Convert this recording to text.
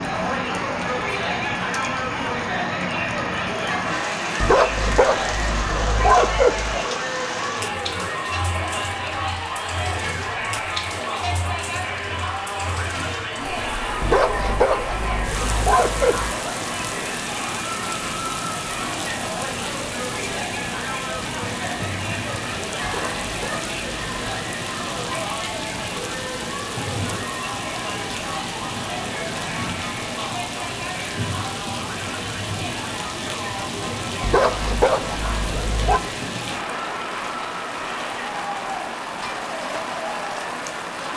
(no speech)